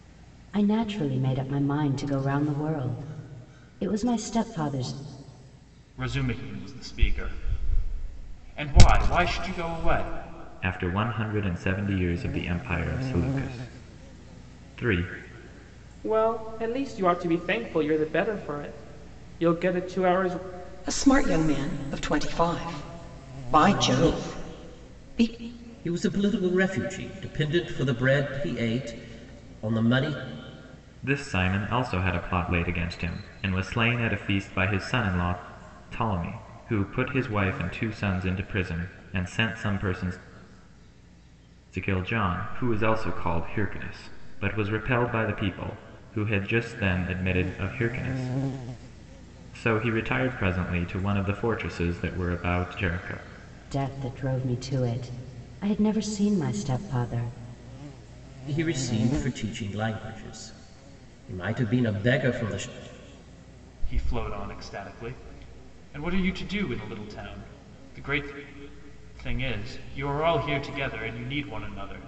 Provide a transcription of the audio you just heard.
I naturally made up my mind to go round the world. It was my stepfather's... Razumahine was the speaker. And why? Why should you go away? After 170 years of the Empire of Seleucus. 3. Well, at least you ought to be thankful you're the better for it. You'll get a 2 hours... A smart young man of 25. By Jove. He was a political refugee, dependent for the bread he ate, on the money. This Simon also had a plot laid against him, and was slain at a feast by his son-in-law, Ptolemy, who put his wife and 2 sons into prison, and sent some persons to kill John, who was also called Hyrcanus, but was repelled by the people, who had just then admitted of Hyrcanus. So he retired presently to one of the fortresses that were about Jericho. Death that drove me to it. I had never seen my stepfather. He received for teaching languages. He might have been a beggar from the... He flowed on ecstatically. And what are you to do in a little town? The great thing is, you are all here together and you need one another.